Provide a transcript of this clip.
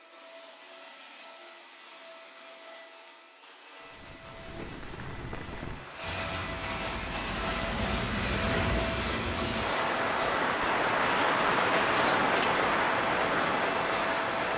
(no speech)